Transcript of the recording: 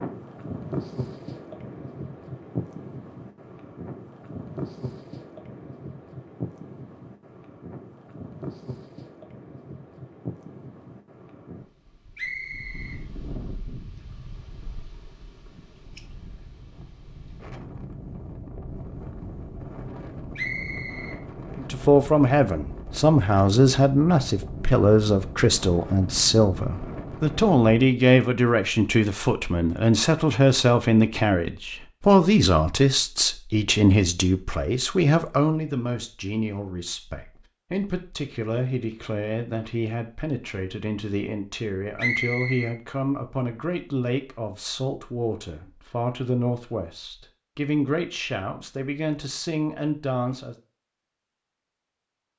To fall from heaven. Some houses had massive pillars of crystal and silver. The tall lady gave a direction to the footman and settled herself in the carriage. For these artists, each in his due place, we have only the most genial respect. In particular, he declared that he had penetrated into the interior until he had come upon a great lake of salt water, far to the northwest. Giving great shouts, they began to sing and dance as